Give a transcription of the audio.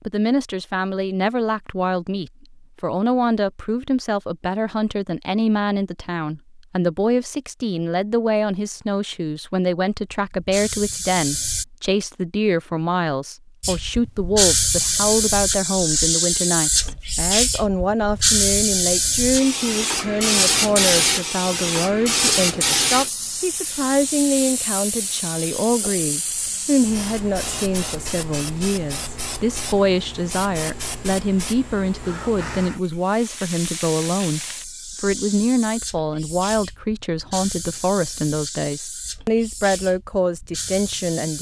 But the minister's family never lacked wild meat, for Onawanda proved himself a better hunter than any man in the town, and the boy of 16 led the way on his snowshoes when they went to track a bear to its den, chase the deer for miles, or shoot the wolves that howled about their homes in the winter nights. As on one afternoon in late June he was turning the corner of Trafalgar Road to enter the shop, he surprisingly encountered Charlie Augree, whom he had not seen for several years. This boyish desire led him deeper into the wood than it was wise for him to go alone, for it was near nightfall and wild creatures haunted the forest in those days. These Bradlaugh caused dissension and